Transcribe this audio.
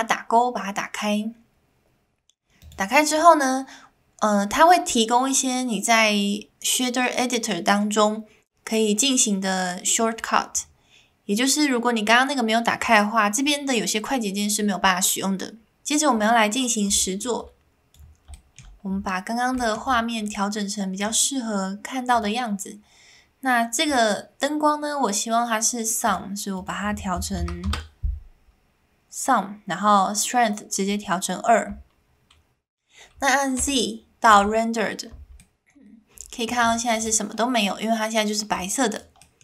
打勾，把它打开。打开之后呢，它会提供一些你在 Shader Editor 当中可以进行的 shortcut， 也就是如果你刚刚那个没有打开的话，这边的有些快捷键是没有办法使用的。接着我们要来进行实作，我们把刚刚的画面调整成比较适合看到的样子。那这个灯光呢，我希望它是 some， 所以我把它调成 some， 然后 strength 直接调成2。那按 Z 到 rendered， 可以看到现在是什么都没有，因为它现在就是白色的。